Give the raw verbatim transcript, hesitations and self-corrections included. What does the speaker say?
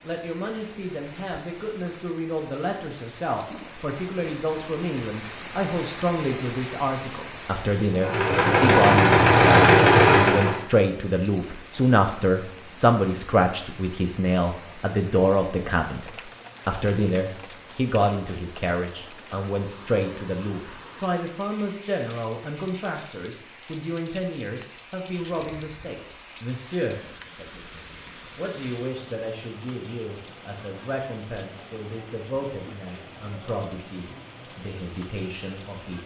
Let your Majesty then have the goodness to read all the letters yourself, particularly those from England. I hold strongly to this article. After dinner, he got and went straight to the Louvre. Soon after, somebody scratched with his nail at the door of the cabinet. After dinner, he got into his carriage and went straight to the Louvre. Private farmers general and contractors who during ten years have been robbing the state. Monsieur, what do you wish that I should give you as a recompense for this devotedness and probity? The hesitation of the